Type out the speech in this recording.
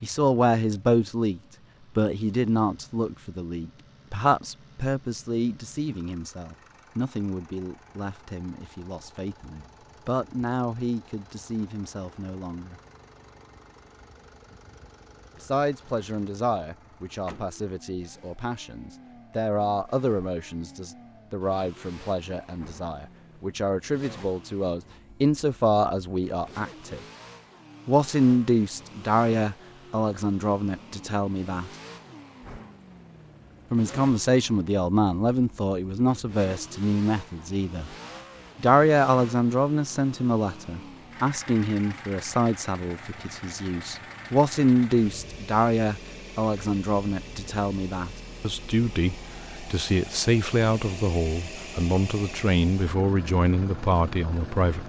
He saw where his boat leaked, but he did not look for the leak, perhaps purposely deceiving himself. Nothing would be left him if he lost faith in it. But now he could deceive himself no longer. Besides pleasure and desire, which are passivities or passions, there are other emotions derived from pleasure and desire, which are attributable to us insofar as we are active. What induced Darya Alexandrovna to tell me that? From his conversation with the old man, Levin thought he was not averse to new methods either. Darya Alexandrovna sent him a letter, asking him for a side saddle for Kitty's use. What induced Darya Alexandrovna to tell me that? It was duty to see it safely out of the hall and onto the train before rejoining the party on a private